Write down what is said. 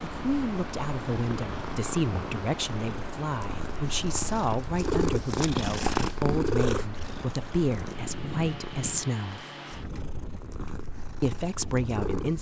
The Queen looked out of the window to see in what direction they would fly, when she saw right under the window an old man with a beard as white as snow. The effects bring out an